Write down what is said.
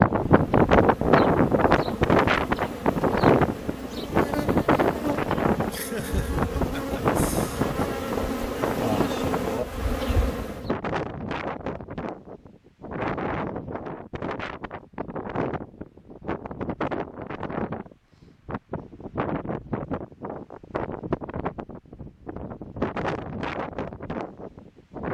(no speech)